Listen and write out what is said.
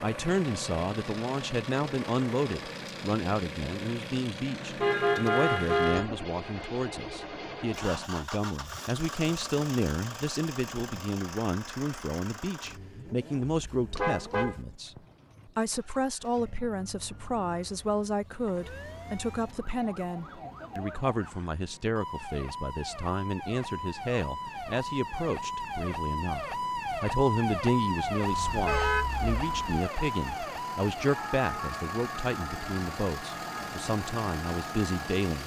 I turned and saw that the launch had now been unloaded, run out again, and was being beached, and the white-haired man was walking towards us. He addressed Montgomery. As we came still nearer, this individual began to run to and fro on the beach, making the most grotesque movements. I suppressed all appearance of surprise as well as I could, and took up the pen again. I recovered from my hysterical phase by this time and answered his hail as he approached, bravely enough. I told him the dinghy was nearly swamped, and he reached me a piggin. I was jerked back as the rope tightened between the boats. For some time I was busy bailing,